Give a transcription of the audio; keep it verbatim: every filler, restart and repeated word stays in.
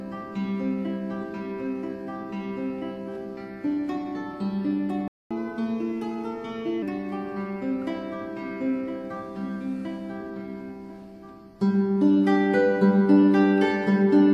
(no speech)